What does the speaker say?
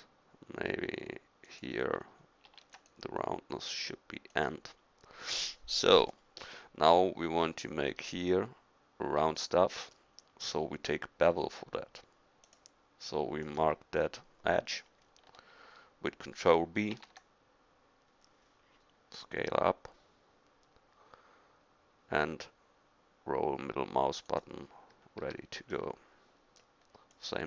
maybe here the roundness should be end. So now we want to make here round stuff, so we take bevel for that. So we mark that edge with Control B, scale up, and roll middle mouse button, ready to go. Same